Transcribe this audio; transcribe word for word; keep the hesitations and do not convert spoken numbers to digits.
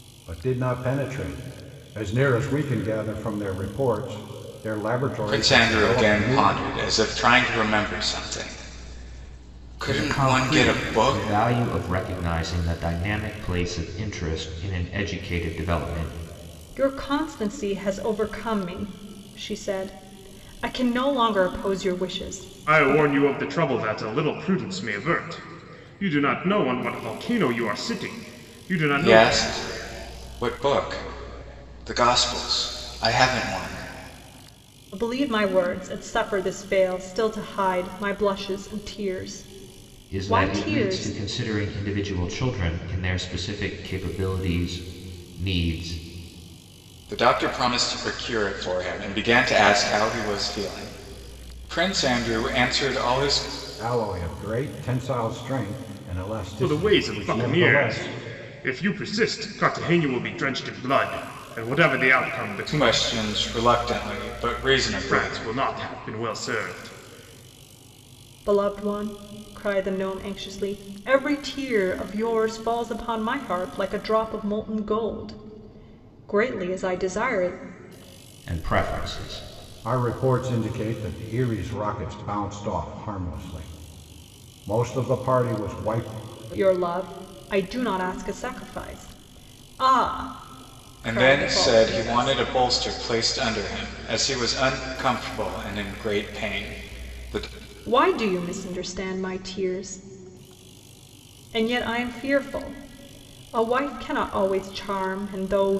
but did not penetrate. As near as we can gather from their reports, their laboratories... Prince Andrew again pondered, as if trying to remember something. Couldn't one get a book? The value of recognizing the dynamic place of interest in an educated development. Your constancy has overcome me, she said. I can no longer oppose your wishes. I warn you of the trouble that a little prudence may avert. You do not know on what volcano you are sitting. You do not know... Yes. What book? The Gospels. I haven't one. Believe my words, and suffer this veil still to hide my blushes and tears. Is Why that tears? It to considering individual children in their specific capabilities, needs. The doctor promised to procure it for him and began to ask how he was feeling. Prince Andrew answered all his... Alloy of great tensile strength and elasticity. For the ways of the buccaneers. If you persist, Cartagena will be drenched in blood, and whatever the outcome, the questions reluctantly, but reasonably. France will not have been well served. Beloved one, cried the gnome anxiously, every tear of yours falls upon my heart like a drop of molten gold. Greatly as I desire it. And preferences. Our reports indicate that the Erie's rockets bounced off harmlessly. Most of the party was wiped. Your love, I do not ask a sacrifice. Ah! And then said he wanted a bolster placed under him, as he was uncomfortable and in great pain. The Why do you misunderstand my tears? And yet I am fearful. A wife cannot always charm, and though